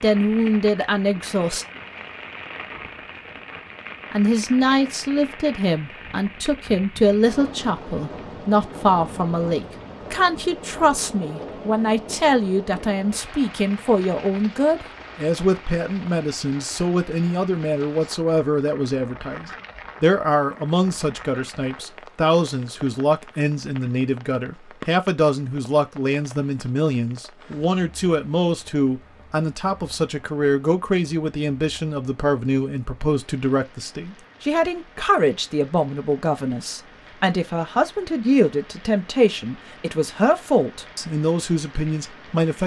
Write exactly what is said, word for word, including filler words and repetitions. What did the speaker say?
then wounded and exhausted. And his knights lifted him and took him to a little chapel not far from a lake. Can't you trust me when I tell you that I am speaking for your own good? As with patent medicines, so with any other matter whatsoever that was advertised. There are, among such gutter snipes, thousands whose luck ends in the native gutter, half a dozen whose luck lands them into millions, one or two at most who, on the top of such a career, go crazy with the ambition of the parvenu and propose to direct the state. She had encouraged the abominable governess, and if her husband had yielded to temptation, it was her fault. And those whose opinions might affect